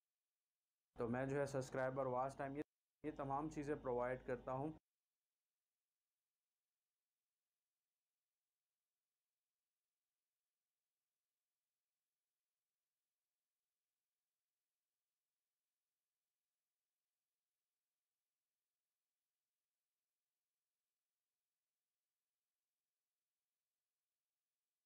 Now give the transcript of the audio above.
तो मैं जो है सब्सक्राइबर वॉच टाइम ये तमाम चीज़ें प्रोवाइड करता हूँ।